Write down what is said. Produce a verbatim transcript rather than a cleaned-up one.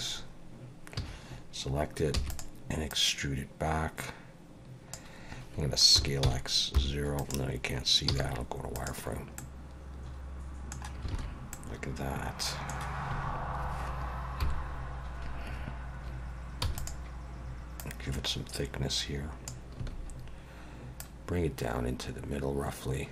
select it, and extrude it back. I'm going to scale X zero. No, you can't see that. I'll go to wireframe. Look at that. Give it some thickness here. Bring it down into the middle roughly.